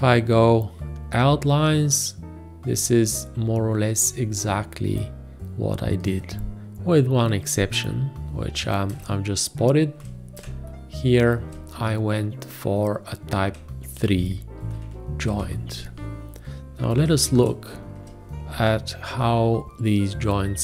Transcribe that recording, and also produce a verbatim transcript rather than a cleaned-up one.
If I go outlines, this is more or less exactly what I did, with one exception, which um, I've just spotted. Here I went for a type three joint. Now let us look at how these joints